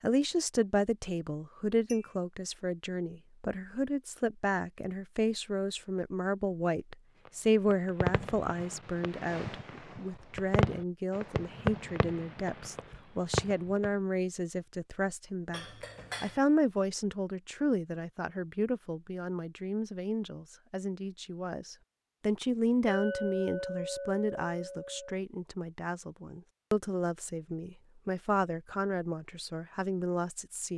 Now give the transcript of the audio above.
Alicia stood by the table, hooded and cloaked as for a journey, but her hood had slipped back, and her face rose from it marble white, save where her wrathful eyes burned out, with dread and guilt and hatred in their depths, while she had one arm raised as if to thrust him back. I found my voice and told her truly that I thought her beautiful beyond my dreams of angels, as indeed she was. Then she leaned down to me until her splendid eyes looked straight into my dazzled ones. Still to love saved me. My father, Conrad Montresor, having been lost at sea,